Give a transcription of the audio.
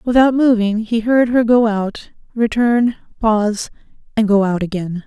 Without moving, he heard her go out, return, pause, and go out again.